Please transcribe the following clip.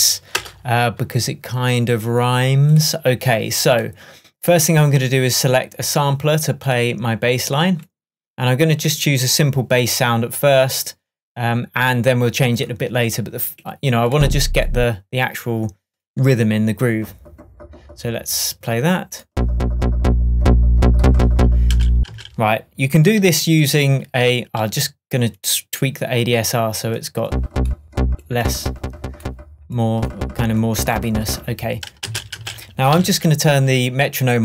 because it kind of rhymes. Okay, so first thing I'm going to do is select a sampler to play my bass line. And I'm going to just choose a simple bass sound at first, and then we'll change it a bit later. But I want to just get the actual rhythm in the groove. So let's play that. Right, you can do this using I'm just going to tweak the ADSR so it's got more stabbiness. Okay. Now I'm just going to turn the metronome